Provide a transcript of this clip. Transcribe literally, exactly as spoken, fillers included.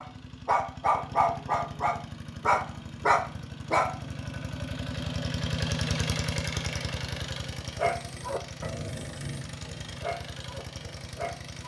(no speech)